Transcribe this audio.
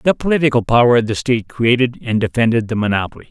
the political power the state created and defended the monopoly.